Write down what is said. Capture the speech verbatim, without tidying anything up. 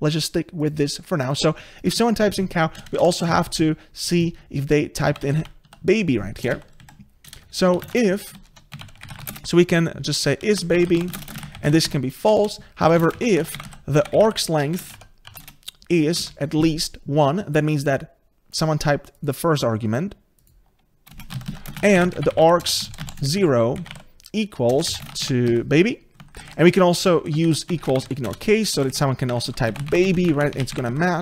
let's just stick with this for now. So if someone types in cow, we also have to see if they typed in baby right here. So if, so we can just say is baby, and this can be false. However, if the args length is at least one, that means that someone typed the first argument, and the args zero equals to baby. And we can also use equals ignore case so that someone can also type baby, right? It's gonna match.